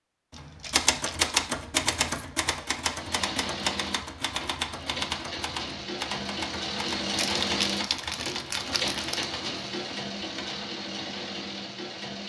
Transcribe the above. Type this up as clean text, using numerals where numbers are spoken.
(no speech)